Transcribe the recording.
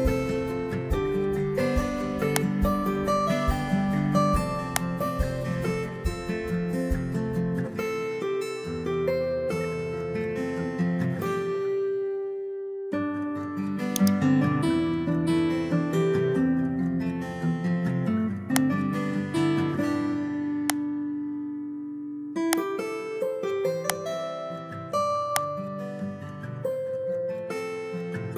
(no speech)